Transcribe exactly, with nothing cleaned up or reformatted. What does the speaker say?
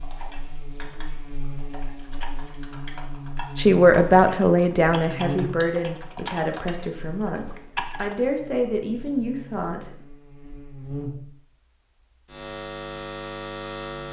She were about to lay down a heavy burden which had oppressed her for months. I dare say that even you thought